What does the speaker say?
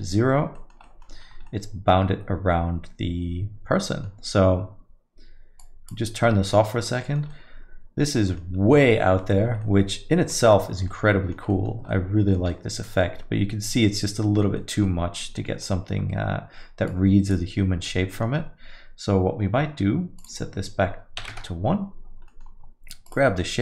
0, it's bounded around the person. So just turn this off for a second. This is way out there, which in itself is incredibly cool. I really like this effect, but you can see it's just a little bit too much to get something that reads as a human shape from it. So what we might do, set this back to 1, grab the shape.